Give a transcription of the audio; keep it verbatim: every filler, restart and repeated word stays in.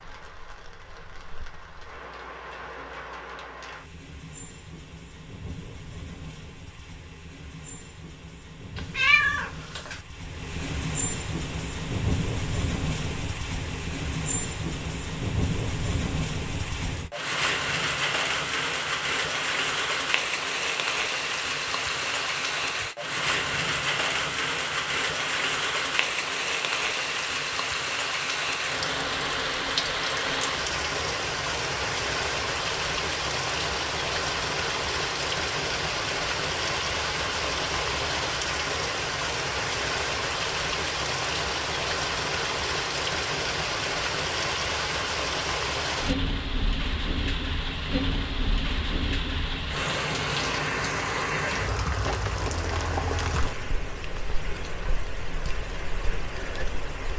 (no speech)